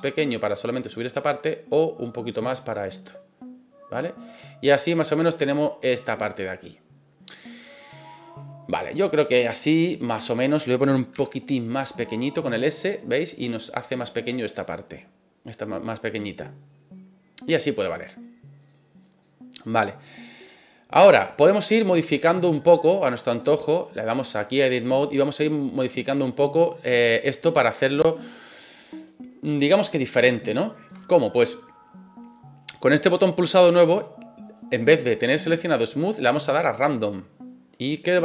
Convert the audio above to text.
pequeño para solamente subir esta parte o un poquito más para esto, ¿vale? Y así más o menos tenemos esta parte de aquí. Vale, yo creo que así más o menos le voy a poner un poquitín más pequeñito con el S, ¿veis? Y nos hace más pequeño esta parte, esta más pequeñita. Y así puede valer. Vale. Ahora, podemos ir modificando un poco a nuestro antojo. Le damos aquí a Edit Mode y vamos a ir modificando un poco esto para hacerlo, digamos que diferente, ¿no? ¿Cómo? Pues con este botón pulsado nuevo, en vez de tener seleccionado Smooth, le vamos a dar a Random. ¿Y qué